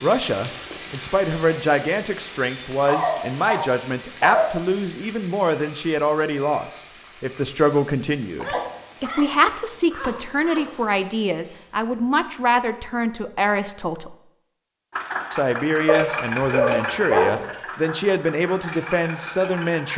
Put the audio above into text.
Russia, in spite of her gigantic strength, was, in my judgment, apt to lose even more than she had already lost, if the struggle continued. If we had to seek paternity for ideas, I would much rather turn to Aristotle, Siberia and northern Manchuria than she had been able to defend southern Manchuria.